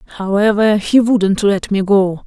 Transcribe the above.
However, he wouldn't let me go.